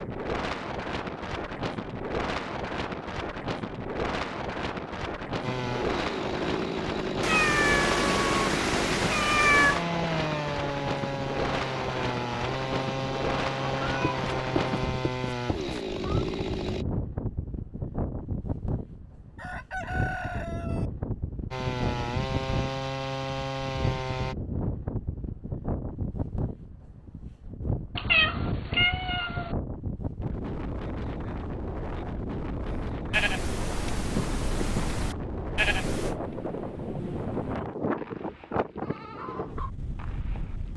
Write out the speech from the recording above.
(no speech)